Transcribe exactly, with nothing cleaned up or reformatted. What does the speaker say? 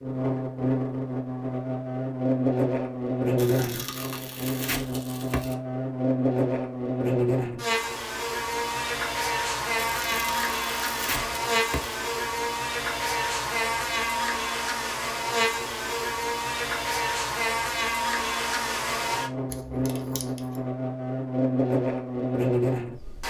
(no speech)